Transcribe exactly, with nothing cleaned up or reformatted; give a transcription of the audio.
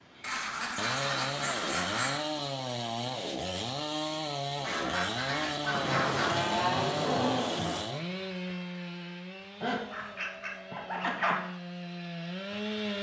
(no speech)